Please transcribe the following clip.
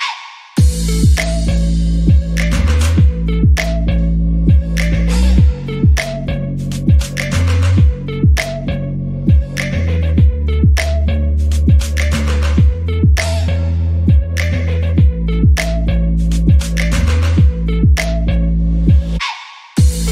(no speech)